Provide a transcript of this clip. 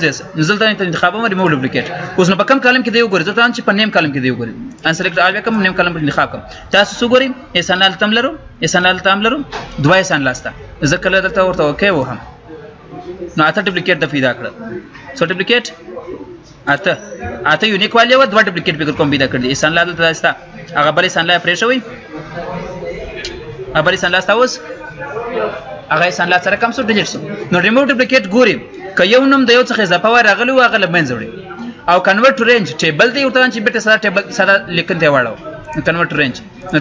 نزلت انتخابه مری مو ډوپلیکیټ اوس نو په کم کالم کې دی وګورئ ځکه چې په نیم کالم کې دی وګورئ ان سلیکټ آل کم نیم کالم پر انتخاب کوم تاسو وګورئ اسنال تملرو دوه اسن لاسته ځکه دلته ورته اوکې و هم نو اته ډوپلیکیټ د پیدا کړ سو ډوپلیکیټ اته یونیک والی و دوه ډوپلیکیټ به کوم پیدا کړ دي اسن لا دلته استا هغه بل اسن لا پرې شوی هغه بل اسن لاسته اوس هغه اسن لا سره کم سو ډیلیټ سو نو ریموو ډوپلیکیټ ګورئ که یو نوم د یو څخه اضافه وای راغلی و هغه له منځه وړي او کنورټ ټو رینج ټیبل دی ورته چې بیت سره ټیبل سره لیکن دی واړو کنورټ ټو رینج